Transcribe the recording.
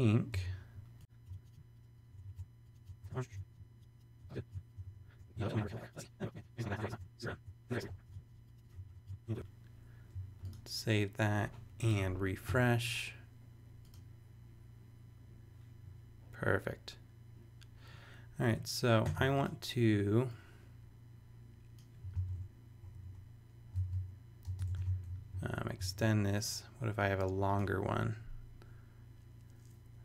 think save that and refresh. Perfect. All right, so I want to extend this. What if I have a longer one?